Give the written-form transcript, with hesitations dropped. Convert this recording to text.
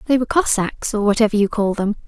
They were Cossacks, or whatever you call them.